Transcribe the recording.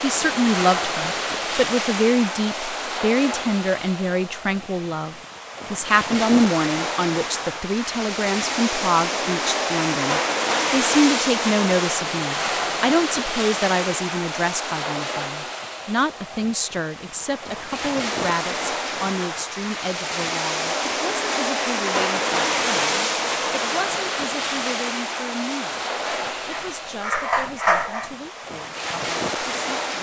He certainly loved her, but with a very deep, very tender, and very tranquil love. This happened on the morning on which the 3 telegrams from Prague reached London. They seemed to take no notice of me. I don't suppose that I was even addressed by one of them. Not a thing stirred except a couple of rabbits on the extreme edge of the wall. It wasn't as if we were waiting for a train. It wasn't as if we were waiting for a meal. It was just that there was nothing to wait for. The horse pursued